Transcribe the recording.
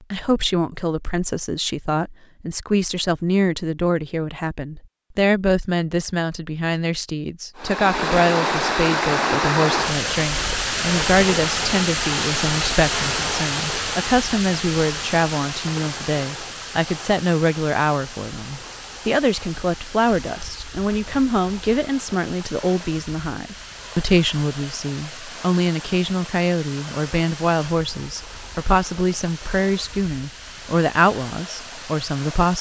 I hope she won't kill the princesses, she thought, and squeezed herself nearer to the door to hear what happened. There both men dismounted behind their steeds, took off the bridle of the spade bit that the horses might drink, and regarded us tenderfeet with some respect and concern. Accustomed as we were to travel on 2 meals a day, I could set no regular hour for them. The others can collect flower dust, and when you come home, give it in smartly to the old bees in the hive. Rotation would we see, only an occasional coyote, or a band of wild horses, or possibly some prairie schooner, or the outlaws, or some of the possums.